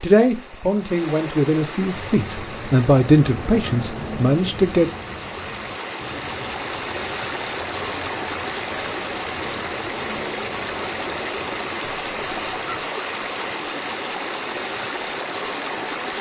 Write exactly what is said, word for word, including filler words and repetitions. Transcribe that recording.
Today, Ponting went within a few feet, and by dint of patience managed to get